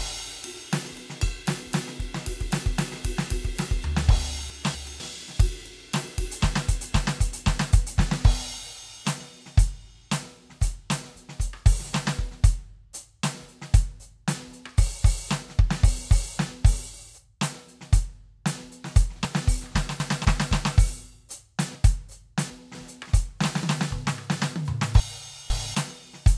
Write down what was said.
(no speech)